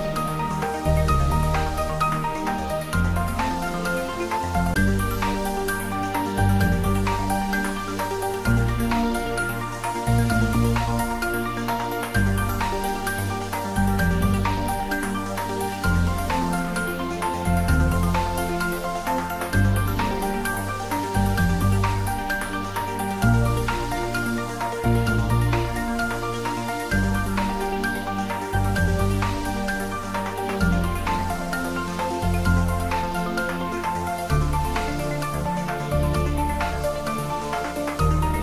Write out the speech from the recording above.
(no speech)